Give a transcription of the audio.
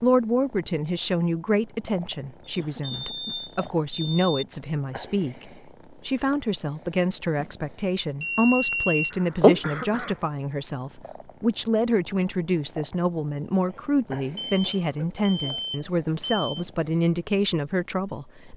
"Lord Warburton has shown you great attention," she resumed. "Of course you know it's of him I speak." She found herself, against her expectation, almost placed in the position of justifying herself, which led her to introduce this nobleman more crudely than she had intended. Were themselves but an indication of her trouble.